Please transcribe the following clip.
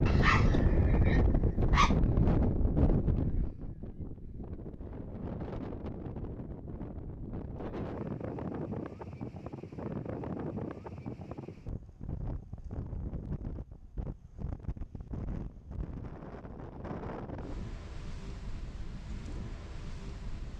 (no speech)